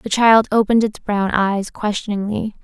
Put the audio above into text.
The child opened its brown eyes questioningly.